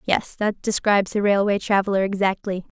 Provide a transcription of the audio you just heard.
Yes, that describes the railway traveler exactly.